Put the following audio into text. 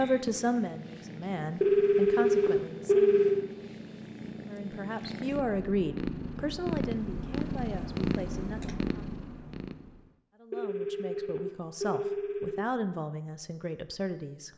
However, to some men he was a man, and consequently the same human, wherein perhaps few are agreed. Personal identity can by us be placed in nothing but that alone which makes what we call self, without involving us in great absurdities.